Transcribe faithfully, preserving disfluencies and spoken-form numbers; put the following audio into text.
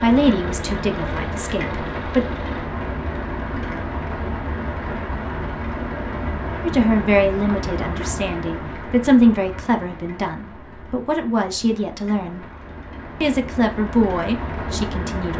My lady was too dignified to escape, but to her very limited understanding that something very clever had been done, but what it was she had yet to learn. "He is a clever boy," she continued